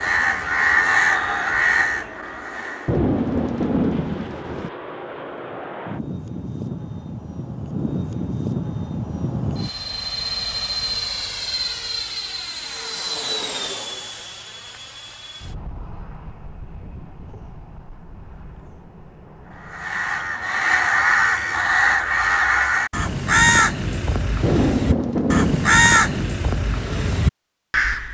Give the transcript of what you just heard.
(no speech)